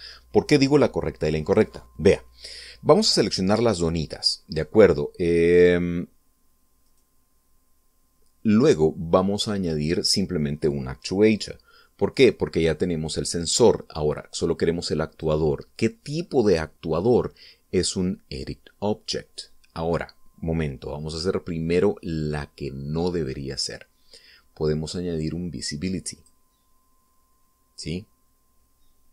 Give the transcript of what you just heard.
¿Por qué digo la correcta y la incorrecta? Vea, vamos a seleccionar las donitas, ¿de acuerdo? Luego vamos a añadir simplemente un actuator. ¿Por qué? Porque ya tenemos el sensor. Ahora, solo queremos el actuador. ¿Qué tipo de actuador? Es un edit object. Ahora, momento, vamos a hacer primero la que no debería ser. Podemos añadir un visibility. ¿Sí?